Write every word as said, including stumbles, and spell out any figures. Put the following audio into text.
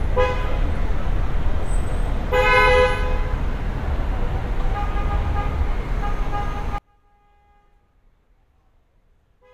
(no speech)